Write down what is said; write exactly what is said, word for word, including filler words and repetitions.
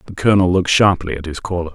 The colonel looked sharply at his caller.